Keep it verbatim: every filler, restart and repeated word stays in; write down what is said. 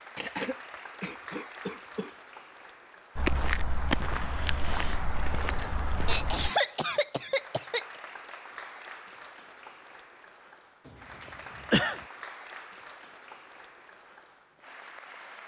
(no speech)